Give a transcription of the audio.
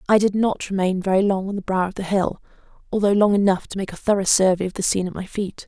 I did not remain very long on the brow of the hill, although long enough to make a thorough survey of the scene at my feet.